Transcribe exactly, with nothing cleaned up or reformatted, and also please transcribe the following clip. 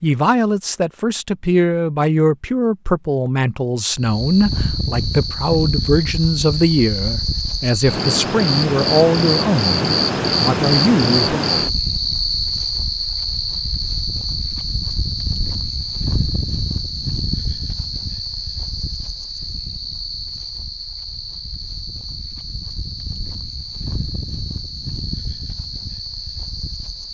Ye violets that first appear by your pure purple mantles known, like the proud virgins of the year, as if the spring were all your own, what are you?